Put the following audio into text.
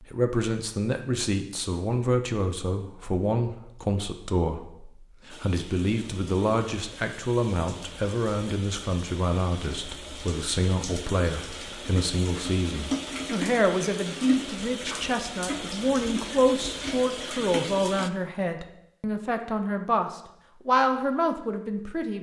It represents the net receipts of one virtuoso for one concert tour, and is believed to be the largest actual amount ever earned in this country by an artist, whether singer or player, in a single season. Her hair was of a deep, rich chestnut, worn in close, short curls all round her head, an effect on her bust, while her mouth would have been pretty